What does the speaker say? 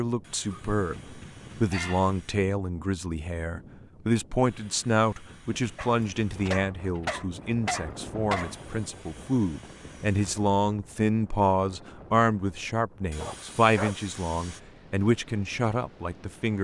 looked superb, with his long tail and grizzly hair, with his pointed snout, which is plunged into the anthills whose insects form its principal food, and his long, thin paws, armed with sharp nails 5 inches long, and which can shut up like the fingers